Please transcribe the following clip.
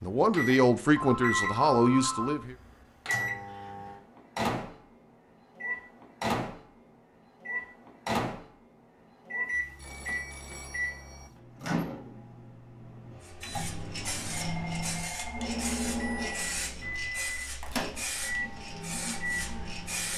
No wonder the old frequenters of the Hollow used to live here.